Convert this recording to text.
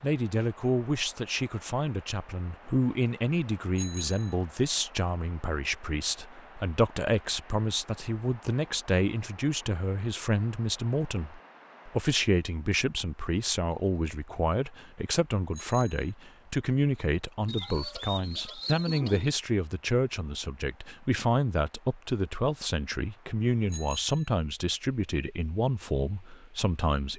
Lady Delacour wished that she could find a chaplain who in any degree resembled this charming parish priest, and Dr. X promised that he would the next day introduce to her his friend Mr. Morton. Officiating bishops and priests are always required, except on Good Friday, to communicate under both kinds. Examining the history of the Church on the subject, we find that up to the 12th century communion was sometimes distributed in one form, sometimes